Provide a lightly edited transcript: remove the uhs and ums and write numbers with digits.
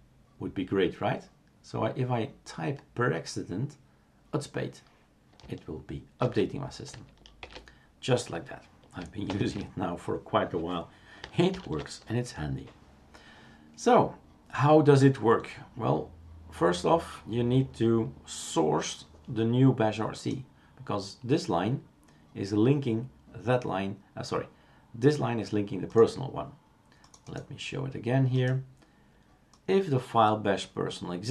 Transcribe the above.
would be great, right? So if I type per accident Utspade, it will be updating my system. Just like that. I've been using it now for quite a while. It works and it's handy. So how does it work? Well, first off, you need to source the new BashRC, because this line is linking that line, this line is linking the personal one. Let me show it again here. If the file bash personal exists,